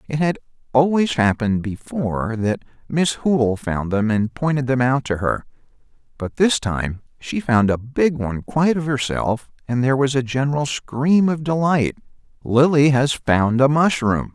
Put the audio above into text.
It had always happened before that Miss Hoole found them and pointed them out to her, but this time she found a big one quite of herself, and there was a general scream of delight. "Lily has found a mushroom!"